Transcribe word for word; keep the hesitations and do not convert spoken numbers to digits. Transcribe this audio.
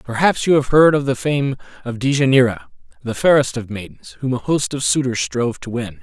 Perhaps you have heard of the fame of Deianira, the fairest of maidens, whom a host of suitors strove to win.